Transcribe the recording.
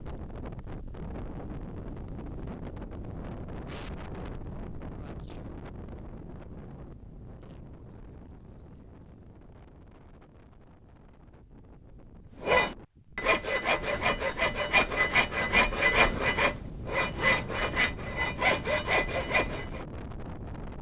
Rancho. What's a good movie to see?